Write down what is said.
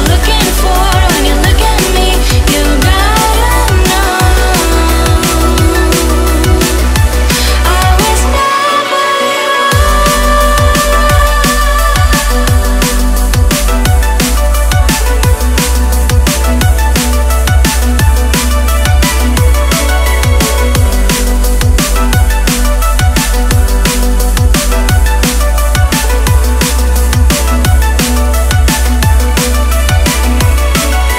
looking for when you look at me. You gotta know I was never